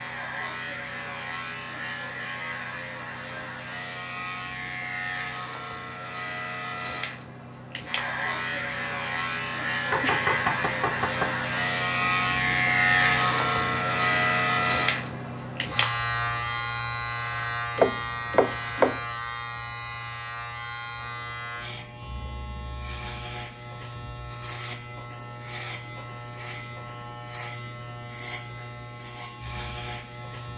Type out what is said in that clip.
(no speech)